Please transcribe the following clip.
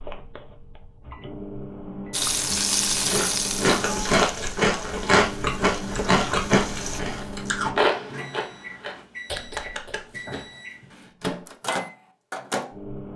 (no speech)